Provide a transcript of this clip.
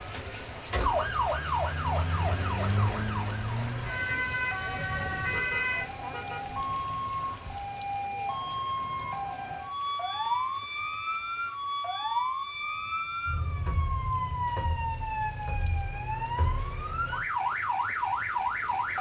(no speech)